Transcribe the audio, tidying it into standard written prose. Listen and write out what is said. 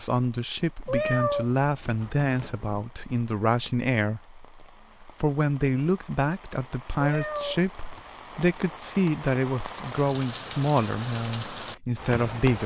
on the ship began to laugh and dance about in the rushing air, for when they looked back at the pirate ship, they could see that it was growing smaller now instead of bigger.